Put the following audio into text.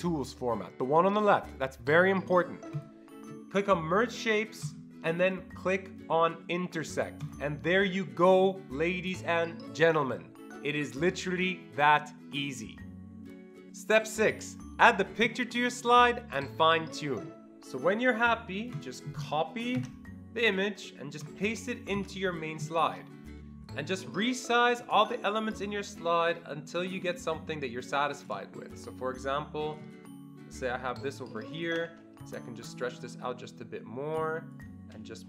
tools format, the one on the left. That's very important. Click on merge shapes and then click on intersect. And there you go, ladies and gentlemen. It is literally that easy. Step 6, add the picture to your slide and fine tune. So when you're happy, just copy the image and just paste it into your main slide. And just resize all the elements in your slide until you get something that you're satisfied with. So for example, say I have this over here, so I can just stretch this out just a bit more and just